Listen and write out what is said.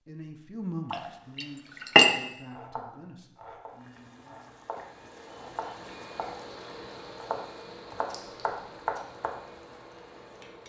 In a few moments, we'll go back to the venison.